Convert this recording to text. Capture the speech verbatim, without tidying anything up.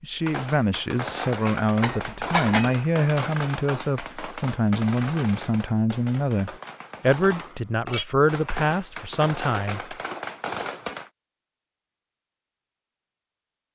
She vanishes several hours at a time, and I hear her humming to herself, sometimes in one room, sometimes in another. Edward did not refer to the past for some time.